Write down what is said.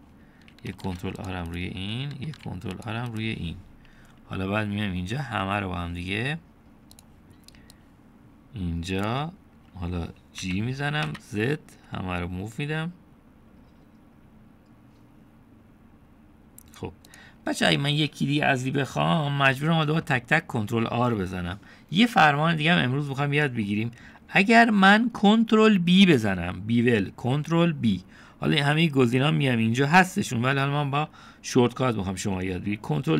یک کنترل آرم روی این، یک کنترل آرم روی این. حالا بعد میام اینجا همه رو با هم دیگه اینجا حالا جی میزنم، زد همه رو موو میدم. خب بچه اگه من یکی دیگه ازی بخوام مجبورم دوباره تک تک کنترل آر بزنم. یه فرمان دیگه هم امروز میخوام یاد بگیریم. اگر من کنترل بی بزنم، بیول کنترل بی، حالا همه گزینه‌ها میام اینجا هستشون، ولی حالا من با شورتکات میخوام شما یاد بگیرید. کنترل